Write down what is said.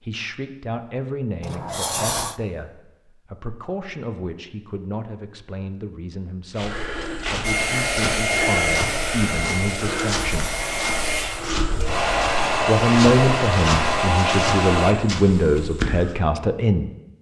He shrieked out every name except that Thea, a precaution of which he could not have explained the reason himself, but which he simply inspired even in his distraction. What a moment for him when he should see the lighted windows of Tadcaster Inn.